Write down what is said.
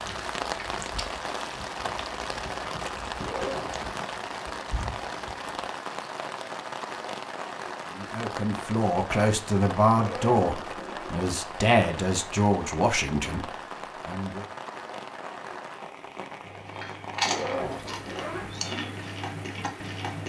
Open floor close to the barred door, as dead as George Washington.